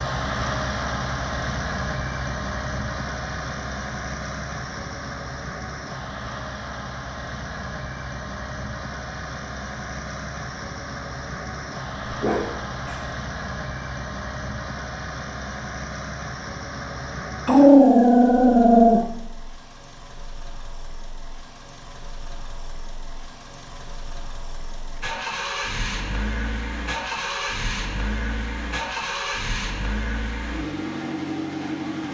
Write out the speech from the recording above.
(no speech)